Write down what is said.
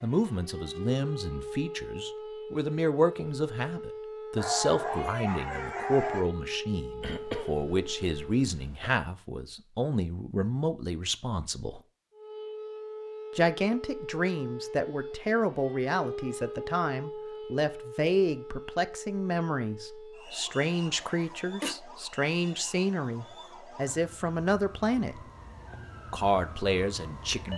The movements of his limbs and features were the mere workings of habit, the self-grinding of the corporal machine, for which his reasoning half was only remotely responsible. Gigantic dreams that were terrible realities at the time left vague, perplexing memories. Strange creatures, strange scenery, as if from another planet. Card players and chicken